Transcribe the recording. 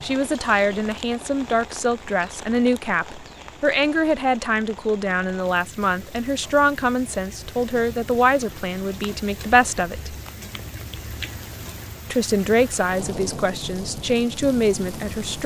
She was attired in a handsome dark silk dress and a new cap. Her anger had had time to cool down in the last month, and her strong common sense told her that the wiser plan would be to make the best of it. Tristan Drake's eyes at these questions changed to amazement at her